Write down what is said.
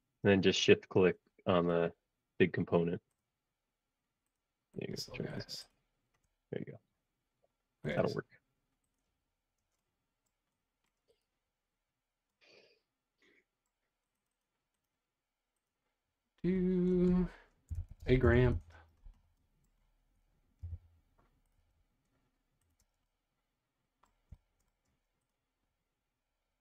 And then just shift click on the big component. There you go. There you go. Okay. That'll work. Do a ramp.